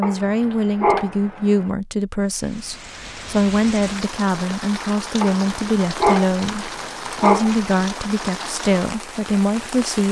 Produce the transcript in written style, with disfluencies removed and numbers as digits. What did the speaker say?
is very willing to give humor to the persons, so I went out of the cabin and caused the women to be left alone, causing the guard to be kept still, that they might receive